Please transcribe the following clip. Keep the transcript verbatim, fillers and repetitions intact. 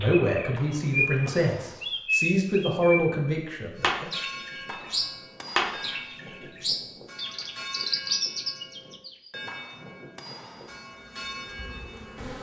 Nowhere could he see the princess. Seized with the horrible conviction,